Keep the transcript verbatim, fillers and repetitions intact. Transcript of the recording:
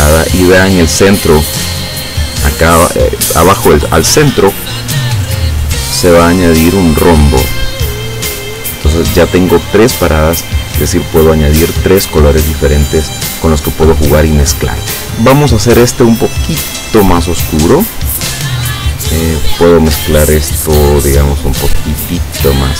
y vean el centro acá eh, abajo el, al centro se va a añadir un rombo. Entonces ya tengo tres paradas, es decir, puedo añadir tres colores diferentes con los que puedo jugar y mezclar. Vamos a hacer este un poquito más oscuro. Eh, puedo mezclar esto, digamos, un poquitito más